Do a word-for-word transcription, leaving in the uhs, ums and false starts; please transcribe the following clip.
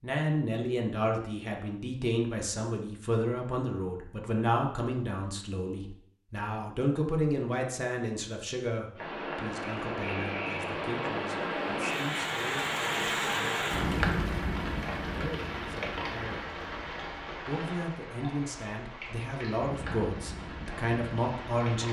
Nan, Nellie, and Dorothy had been detained by somebody further up on the road, but were now coming down slowly. "Now, don't go putting in white sand instead of sugar," teased Uncle Daniel as the kid was over at the Indian stand. They have a lot of goats, the kind of mock oranges